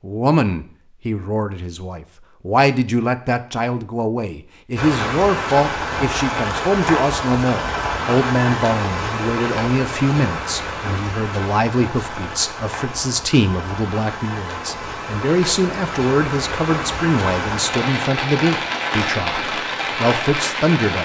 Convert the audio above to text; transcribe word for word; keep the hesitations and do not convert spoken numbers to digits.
"Woman," he roared at his wife, "why did you let that child go away? It is your fault if she comes home to us no more." Old Man Barney waited only a few minutes when he heard the lively hoofbeats of Fritz's team of little black mules, and very soon afterward his covered spring wagon stood in front of the gate. He tried. "Well, Fritz Thunderbolt,"